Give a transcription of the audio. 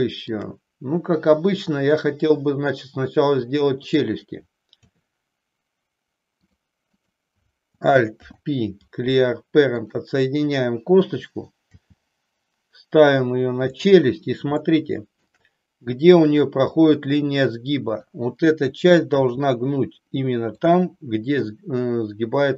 Еще. Ну, как обычно, я хотел бы, значит, сначала сделать челюсти. Alt-P, Clear Parent, отсоединяем косточку, ставим ее на челюсть и смотрите, где у нее проходит линия сгиба. Вот эта часть должна гнуть именно там, где сгибается